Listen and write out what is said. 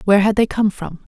Where had they come from?